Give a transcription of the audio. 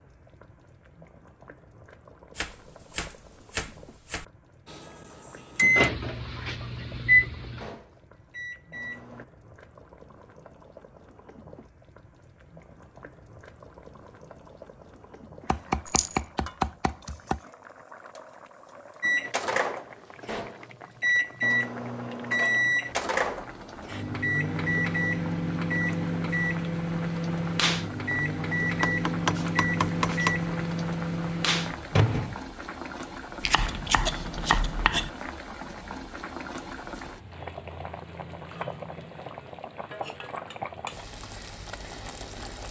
(no speech)